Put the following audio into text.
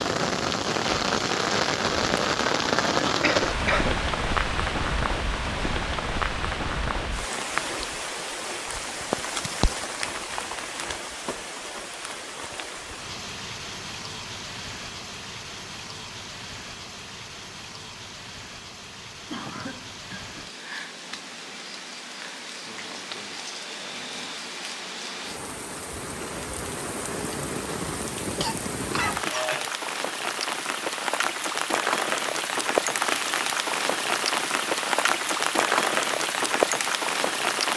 (no speech)